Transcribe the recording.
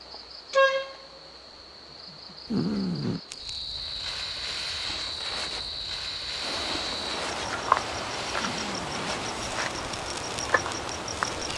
(no speech)